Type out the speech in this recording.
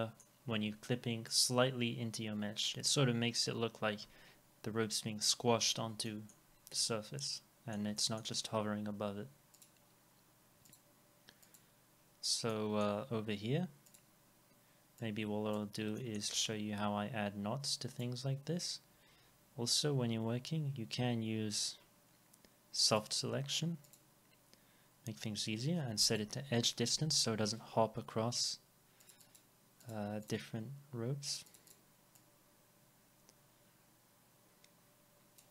when you're clipping slightly into your mesh. It sort of makes it look like the rope's being squashed onto the surface and it's not just hovering above it. So over here, maybe what I'll do is show you how I add knots to things like this. Also, when you're working, you can use soft selection, make things easier, and set it to edge distance so it doesn't hop across different ropes.